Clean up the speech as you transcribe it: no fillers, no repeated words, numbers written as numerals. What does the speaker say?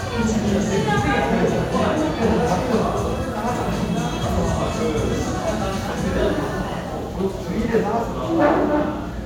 (no speech)